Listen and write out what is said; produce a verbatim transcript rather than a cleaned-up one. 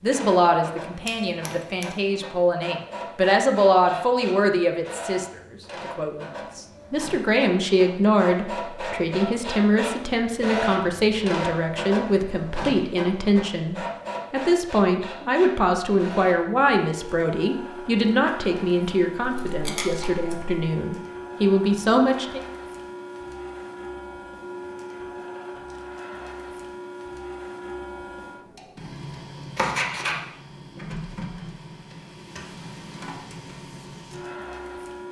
This ballade is the companion of the Fantaisie Polonaise, but as a ballade fully worthy of its sisters, to quote Wills. Mister Graham she ignored, treating his timorous attempts in a conversational direction with complete inattention. At this point, I would pause to inquire why, Miss Brodie, you did not take me into your confidence yesterday afternoon. He will be so much...